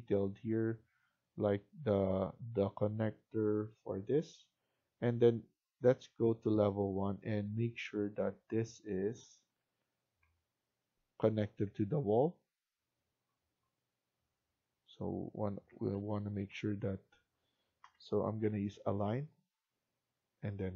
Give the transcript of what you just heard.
detailed here, like the connector for this. And then let's go to level 1 and make sure that this is connected to the wall. So we'll want to make sure that, so I'm going to use align and then